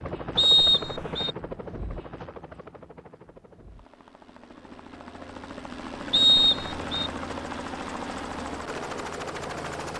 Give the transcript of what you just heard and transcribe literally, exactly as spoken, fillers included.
(no speech)